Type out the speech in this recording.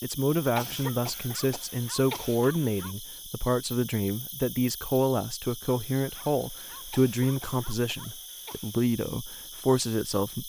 Its mode of action thus consists in so coordinating the parts of the dream that these coalesce to a coherent whole, to a dream composition. Libido forces itself